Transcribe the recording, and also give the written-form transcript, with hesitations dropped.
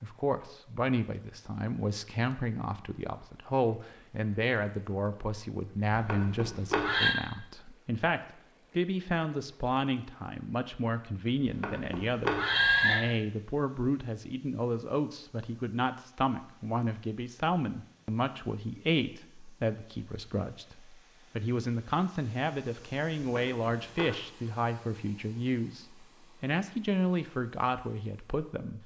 Of course, Bunny by this time was scampering off to the opposite hole, and there at the door Pussy would nab him just as he came out. In fact, Phoebe found the spawning time much more convenient than any other. Nay, the poor brute has eaten all his oats, but he could not stomach one of Gibbie's salmon. So much what he ate that the keepers grudged. But he was in the constant habit of carrying away large fish to hide for future use, and as he generally forgot where he had put them,